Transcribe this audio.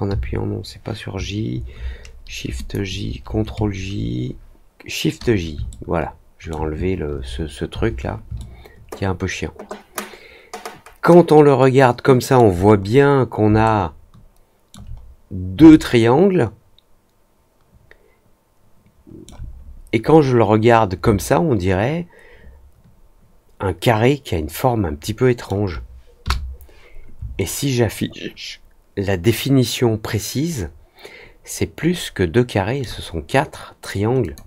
En appuyant, non, c'est pas sur J. Shift J, CTRL J, Shift J. Voilà, je vais enlever ce truc là qui est un peu chiant. Quand on le regarde comme ça, on voit bien qu'on a deux triangles. Et quand je le regarde comme ça, on dirait un carré qui a une forme un petit peu étrange. Et si j'affiche la définition précise, c'est plus que 2 carrés, ce sont 4 triangles.